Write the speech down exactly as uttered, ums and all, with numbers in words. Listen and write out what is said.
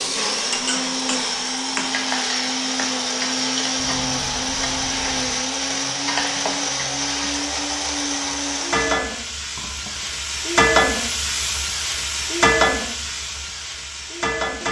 (no speech)